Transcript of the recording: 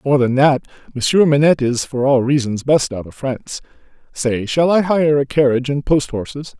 More than that, Monsieur Manette is, for all reasons, best out of France. Say, shall I hire a carriage and post-horses?"